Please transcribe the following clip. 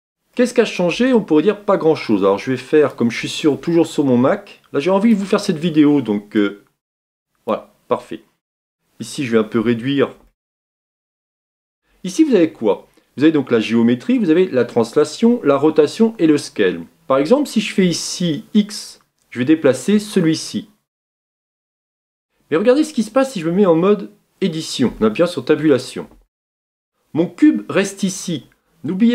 Qu'est-ce qui a changé? On pourrait dire pas grand chose. Alors je vais faire, comme je suis toujours sur mon Mac, là j'ai envie de vous faire cette vidéo, donc voilà, parfait. Ici je vais un peu réduire. Ici vous avez quoi? Vous avez donc la géométrie, vous avez la translation, la rotation et le scale. Par exemple, si je fais ici X, je vais déplacer celui-ci. Mais regardez ce qui se passe si je me mets en mode édition, en appuyant sur tabulation. Mon cube reste ici. N'oubliez